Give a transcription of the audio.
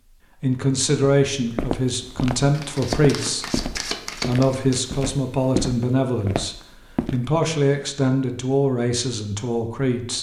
in consideration of his contempt for priests and of his cosmopolitan benevolence, impartially extended to all races and to all creeds.